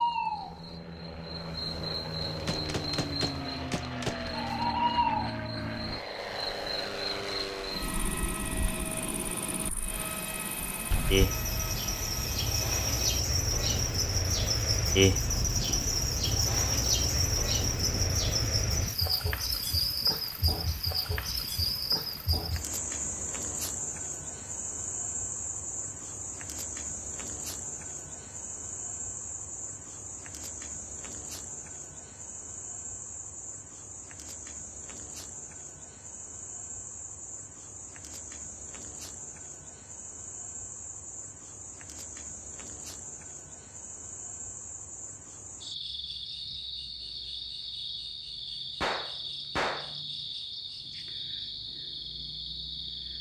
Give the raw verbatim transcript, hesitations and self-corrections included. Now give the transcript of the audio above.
Oke. Oke.